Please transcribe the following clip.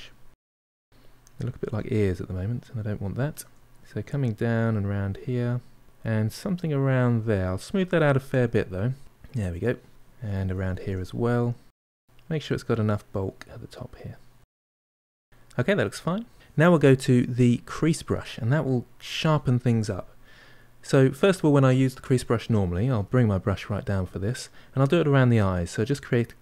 They look a bit like ears at the moment, and I don't want that. So coming down and around here, and something around there. I'll smooth that out a fair bit though. There we go. And around here as well. Make sure it's got enough bulk at the top here. Okay, that looks fine. Now we'll go to the crease brush, and that will sharpen things up. So first of all, when I use the crease brush normally, I'll bring my brush right down for this, and I'll do it around the eyes. So just create